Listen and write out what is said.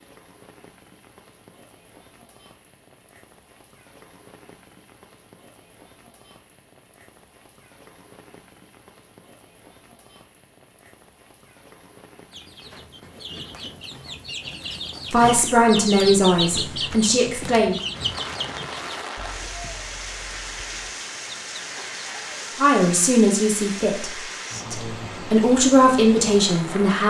Fire sprang to Mary's eyes, and she exclaimed, "Hire as soon as you see fit." An autographed invitation from the